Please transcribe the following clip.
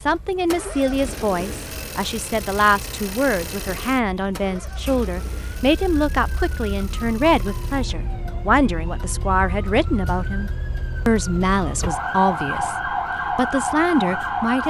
Something in Miss Celia's voice, as she said the last 2 words with her hand on Ben's shoulder, made him look up quickly and turn red with pleasure, wondering what the squire had written about him. Her's malice was obvious, but the slander might